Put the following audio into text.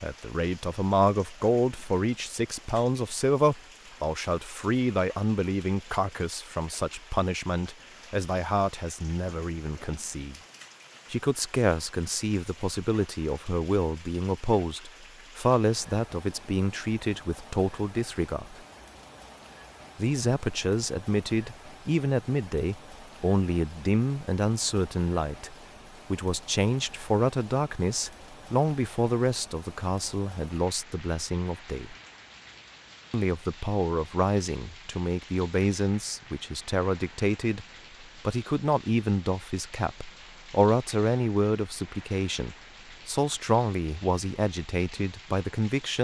At the rate of a mark of gold for each 6 pounds of silver, thou shalt free thy unbelieving carcass from such punishment as thy heart has never even conceived." She could scarce conceive the possibility of her will being opposed, far less that of its being treated with total disregard. These apertures admitted, even at midday, only a dim and uncertain light, which was changed for utter darkness long before the rest of the castle had lost the blessing of day. Only of the power of rising to make the obeisance which his terror dictated, but he could not even doff his cap, or utter any word of supplication, so strongly was he agitated by the conviction